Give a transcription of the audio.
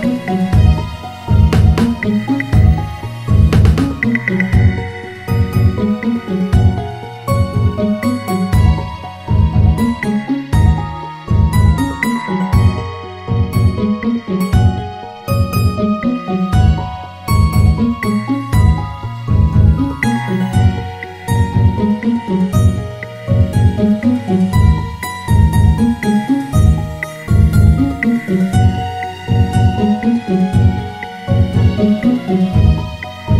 (no speech)